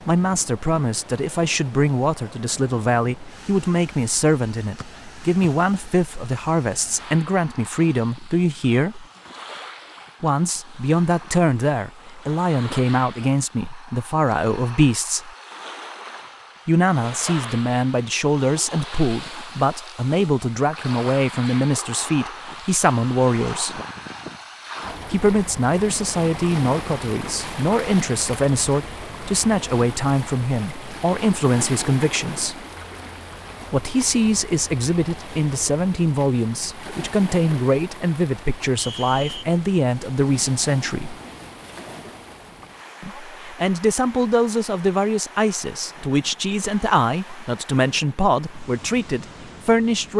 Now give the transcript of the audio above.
My master promised that if I should bring water to this little valley, he would make me a servant in it, give me 1/5 of the harvests and grant me freedom. Do you hear? Once, beyond that turn there, a lion came out against me, the pharaoh of beasts. Eunana seized the man by the shoulders and pulled, but, unable to drag him away from the minister's feet, he summoned warriors. He permits neither society nor coteries, nor interests of any sort, to snatch away time from him, or influence his convictions. What he sees is exhibited in the 17 volumes, which contain great and vivid pictures of life and the end of the recent century. And the sample doses of the various ices to which Cheese and I, not to mention Pod, were treated, furnished